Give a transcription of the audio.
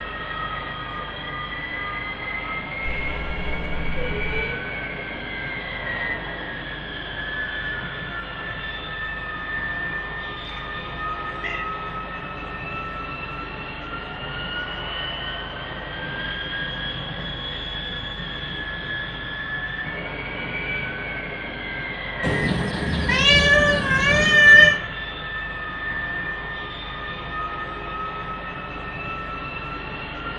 (no speech)